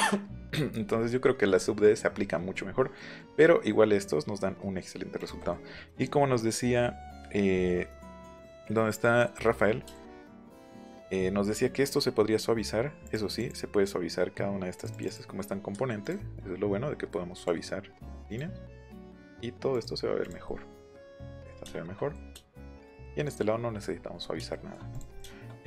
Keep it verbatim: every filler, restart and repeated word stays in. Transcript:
Entonces yo creo que la sub D se aplica mucho mejor, pero igual estos nos dan un excelente resultado. Y como nos decía, eh, donde está Rafael, eh, nos decía que esto se podría suavizar. Eso sí, se puede suavizar cada una de estas piezas como están componentes. Eso es lo bueno de que podemos suavizar líneas. Y todo esto se va a ver mejor. Esta se ve mejor. Y en este lado no necesitamos suavizar nada.